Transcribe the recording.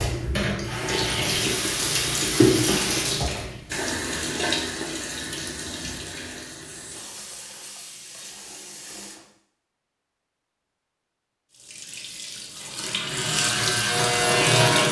(no speech)